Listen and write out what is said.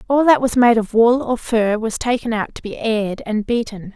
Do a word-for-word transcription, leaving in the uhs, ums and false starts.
All that was made of wool or fur was taken out to be aired and beaten.